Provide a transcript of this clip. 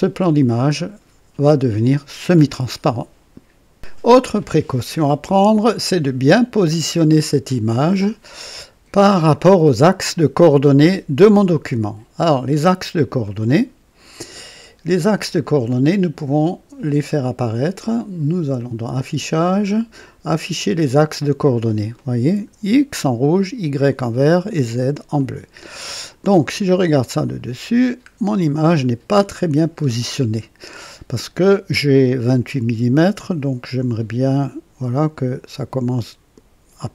ce plan d'image va devenir semi-transparent. Autre précaution à prendre, c'est de bien positionner cette image par rapport aux axes de coordonnées de mon document. Alors, les axes de coordonnées, nous pouvons les faire apparaître. Nous allons dans Affichage, afficher les axes de coordonnées. Vous voyez, X en rouge, Y en vert et Z en bleu. Donc, si je regarde ça de dessus, mon image n'est pas très bien positionnée. Parce que j'ai 28 mm, donc j'aimerais bien que ça commence